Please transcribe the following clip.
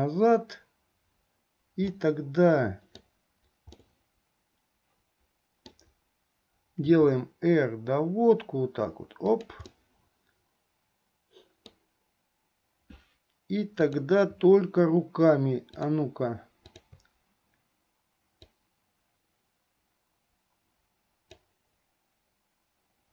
назад. И тогда делаем R доводку вот так вот. Оп. И тогда только руками. А ну-ка.